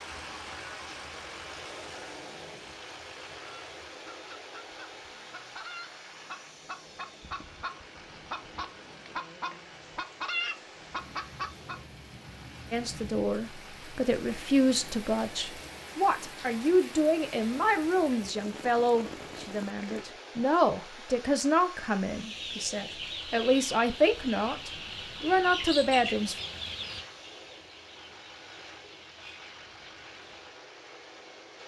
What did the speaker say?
Against the door, but it refused to budge. "What are you doing in my rooms, young fellow?" she demanded. "No, Dick has not come in," he said. "At least I think not. Run up to the bedrooms."